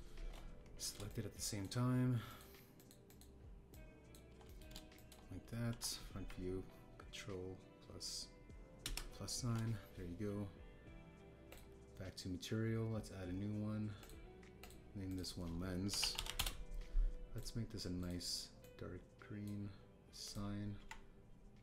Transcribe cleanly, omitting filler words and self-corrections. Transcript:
Select it at the same time. Like that. Front view, Control plus sign. There you go. Back to material. Let's add a new one. Name this one lens. Let's make this a nice dark green sign.